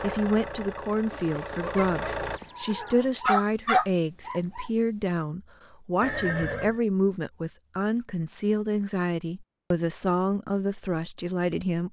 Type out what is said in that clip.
if he went to the cornfield for grubs. She stood astride her eggs and peered down, watching his every movement with unconcealed anxiety. For the song of the thrush delighted him,